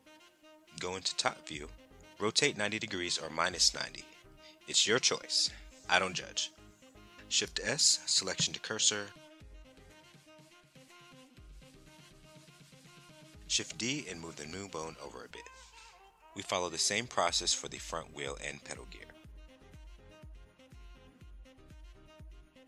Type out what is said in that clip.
Go into top view, rotate 90 degrees or minus 90. It's your choice. I don't judge. Shift S, selection to cursor. Shift D and move the new bone over a bit. We follow the same process for the front wheel and pedal gear.